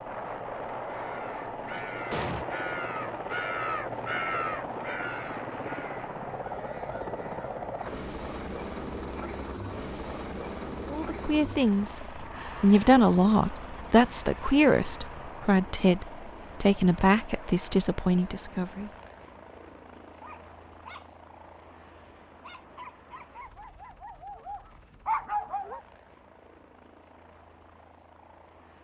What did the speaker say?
All the queer things. And you've done a lot. That's the queerest, cried Ted, taken aback at this disappointing discovery.